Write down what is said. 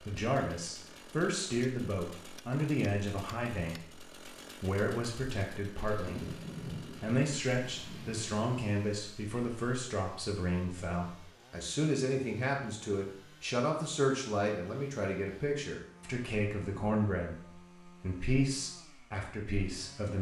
The Jarvis first steered the boat under the edge of a high bank, where it was protected partly, and they stretched the strong canvas before the first drops of rain fell. As soon as anything happens to it, shut off the searchlight and let me try to get a picture. After cake of the cornbread, and piece after piece of the